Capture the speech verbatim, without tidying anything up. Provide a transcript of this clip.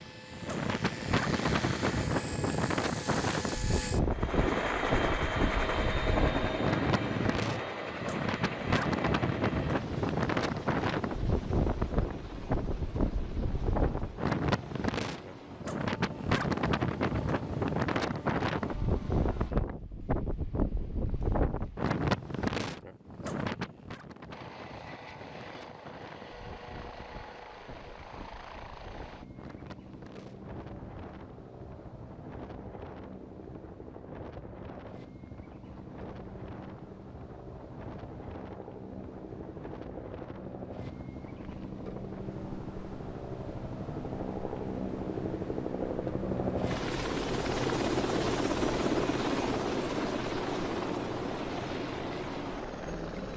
(no speech)